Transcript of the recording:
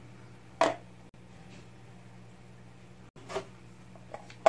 (no speech)